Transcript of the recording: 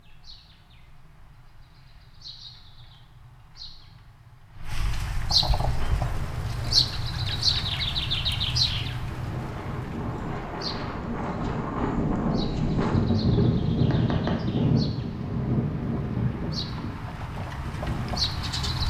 (no speech)